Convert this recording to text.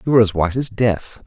You are as white as death.